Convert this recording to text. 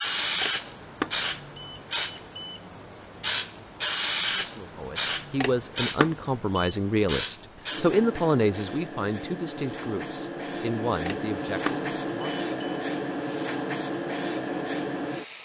He was an uncompromising realist. So in the Polonaises, we find two distinct groups. In one, the objective